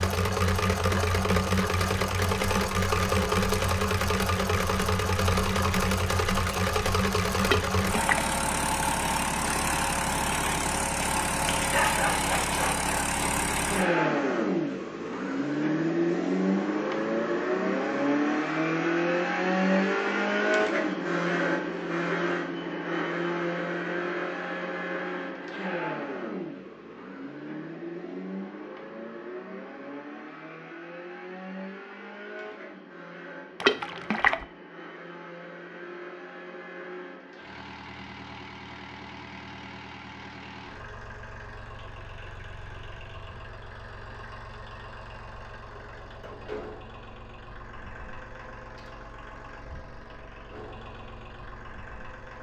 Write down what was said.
(no speech)